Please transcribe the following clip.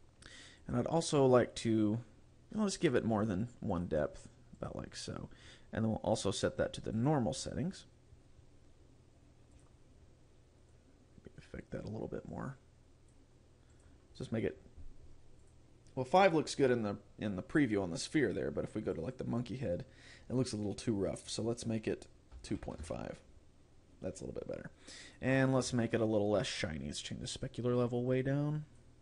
And I'd also like to, let's give it more than 1 depth, about like so. And then we'll also set that to the normal settings. Affect that a little bit more. Just make it, well, 5 looks good in the preview on the sphere there, but if we go to like the monkey head, it looks a little too rough. So let's make it 2.5. That's a little bit better. And let's make it a little less shiny. Let's change the specular level way down.